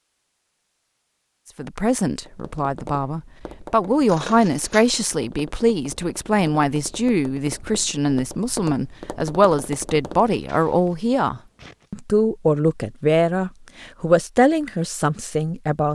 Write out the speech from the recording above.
"For the present," replied the barber. "But will your Highness graciously be pleased to explain why this Jew, this Christian, and this Mussulman, as well as this dead body, are all here?" To or look at Vera, who was telling her something about